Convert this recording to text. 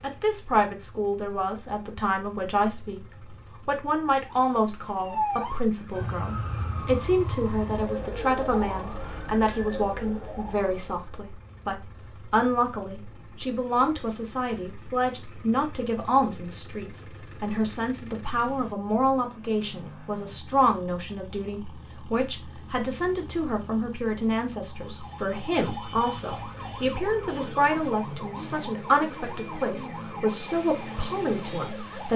At this private school there was, at the time of which I speak, what one might almost call a Principal Girl. It seemed to her that it was the tread of a man, and that he was walking very softly. But, unluckily, she belonged to a society pledged not to give alms in the streets, and her sense of the power of a moral obligation was a strong notion of duty, which had descended to her from her Puritan ancestors. For him, also, the appearance of his bridal left in such an unexpected place was so appalling to him that